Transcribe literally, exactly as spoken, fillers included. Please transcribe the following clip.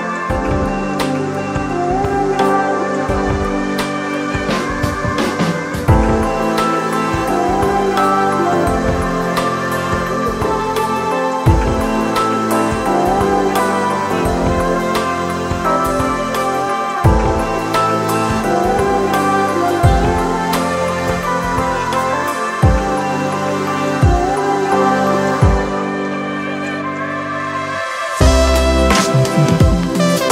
(no speech)